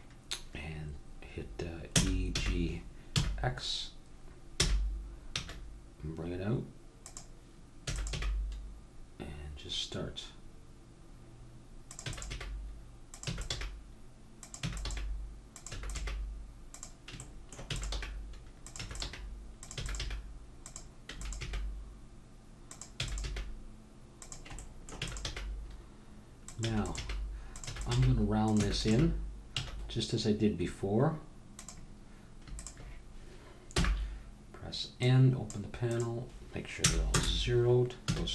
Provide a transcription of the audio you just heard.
and hit EGX and bring it out and just start. Now, I'm going to round this in, just as I did before. Press N, open the panel, make sure they're all zeroed.